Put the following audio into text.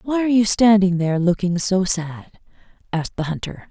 "Why are you standing there looking so sad?" asked the hunter.